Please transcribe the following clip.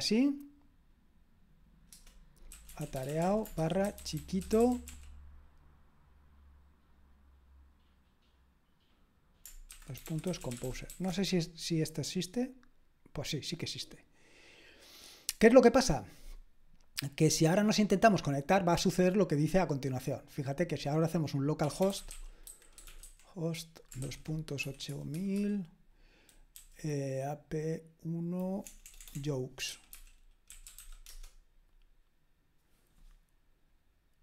así. Atareado barra chiquito. Los puntos composer. No sé si esto existe. Pues sí, sí que existe. ¿Qué es lo que pasa? Que si ahora nos intentamos conectar, va a suceder lo que dice a continuación. Fíjate que si ahora hacemos un localhost, host 2.8000, ap1 jokes.